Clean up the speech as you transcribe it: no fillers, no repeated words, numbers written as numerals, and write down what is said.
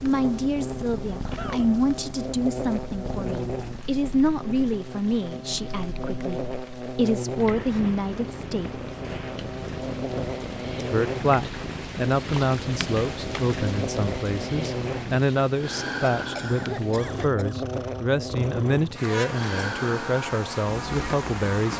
My dear Sylvia, I want you to do something for me. It is not really for me," she added quickly. "It is for the United States." Bert flapped, and up the mountain slopes, open in some places, and in others thatched with dwarf firs, resting a minute here and there to refresh ourselves with huckleberries